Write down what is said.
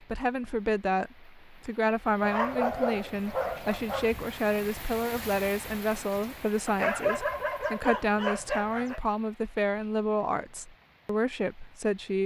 But heaven forbid that, to gratify my own inclination, I should shake or shatter this pillar of letters and vessel of the sciences, and cut down this towering palm of the fair and liberal arts. Your worship, said she,